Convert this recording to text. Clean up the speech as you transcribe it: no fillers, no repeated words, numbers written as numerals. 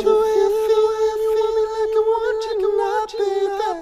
(no speech)